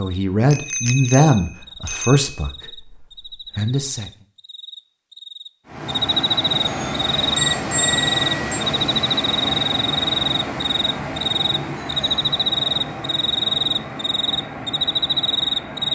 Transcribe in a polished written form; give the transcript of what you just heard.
So he read in them a first book and a second.